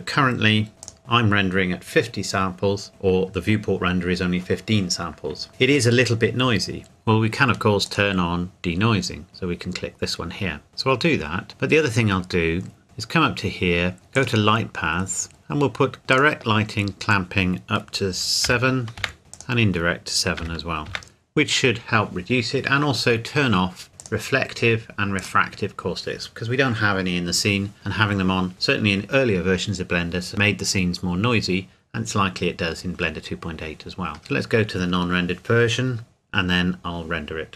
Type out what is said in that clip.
Currently, I'm rendering at 50 samples, or the viewport render is only 15 samples. It is a little bit noisy. Well, we can of course turn on denoising, so we can click this one here. So I'll do that. But the other thing I'll do is come up to here, go to light paths, and we'll put direct lighting clamping up to 7 and indirect to 7 as well, which should help reduce it, and also turn off reflective and refractive caustics, because we don't have any in the scene, and having them on, certainly in earlier versions of Blender, made the scenes more noisy, and it's likely it does in Blender 2.8 as well. So let's go to the non-rendered version, and then I'll render it.